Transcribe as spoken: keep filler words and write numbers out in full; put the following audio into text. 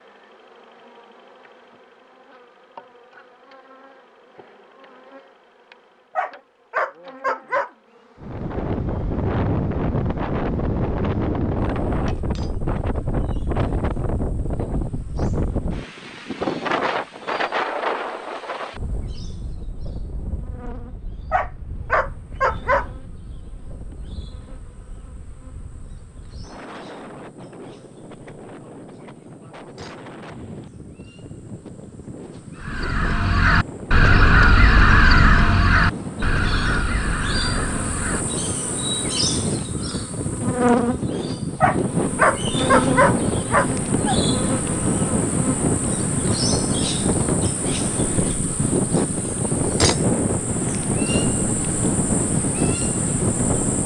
(no speech)